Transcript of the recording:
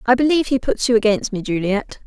I believe he puts you against me, Juliet.